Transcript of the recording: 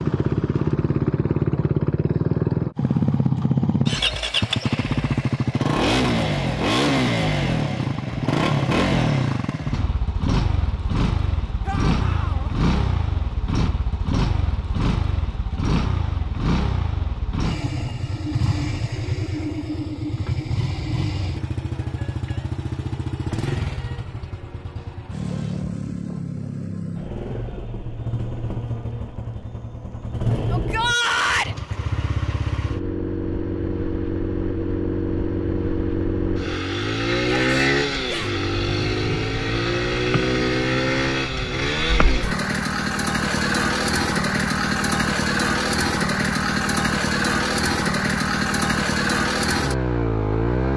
(no speech)